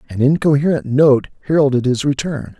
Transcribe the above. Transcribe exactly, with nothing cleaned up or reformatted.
An incoherent note heralded his return.